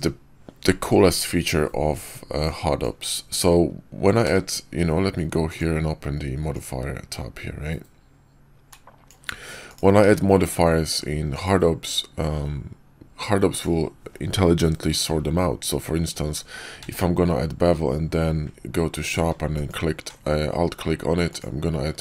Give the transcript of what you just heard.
the coolest feature of HotOps. So when I add, let me go here and open the modifier tab here, right? When I add modifiers in HotOps, HotOps will intelligently sort them out. So for instance, if I'm gonna add bevel and then go to shop and then alt click on it, I'm gonna add